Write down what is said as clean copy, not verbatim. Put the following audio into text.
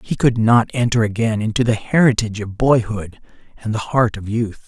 He could not enter again into the heritage of boyhood and the heart of youth.